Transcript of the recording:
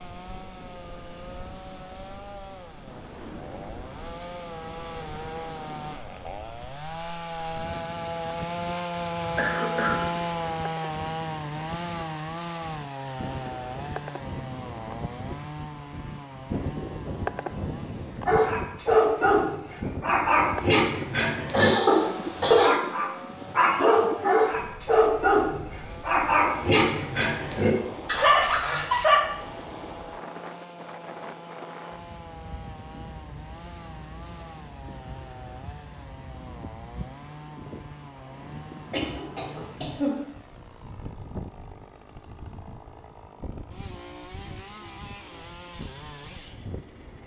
(no speech)